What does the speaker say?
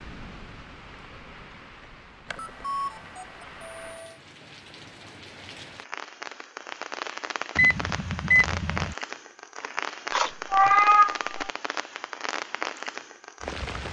(no speech)